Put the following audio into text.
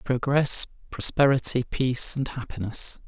progress, prosperity, peace and happiness.